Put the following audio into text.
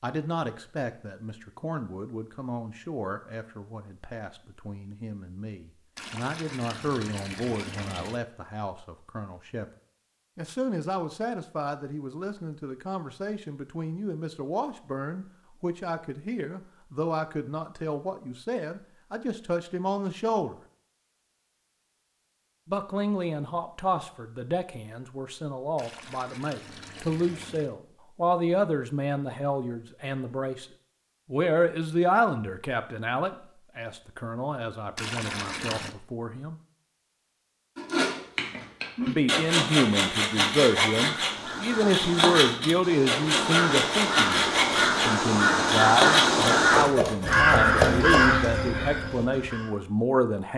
I did not expect that Mr. Cornwood would come on shore after what had passed between him and me, and I did not hurry on board when I left the house of Colonel Shepard. As soon as I was satisfied that he was listening to the conversation between you and Mr. Washburn, which I could hear, though I could not tell what you said, I just touched him on the shoulder. Buck Langley and Hop Tossford, the deckhands, were sent aloft by the mate to loose sail, while the others manned the halyards and the braces. "Where is the islander, Captain Alick?" asked the colonel as I presented myself before him. "It would be inhuman to desert him, even if he were as guilty as you seem to think he is," continued the guide, but I was inclined to believe that the explanation was more than